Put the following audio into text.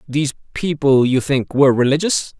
these people, you think, were religious?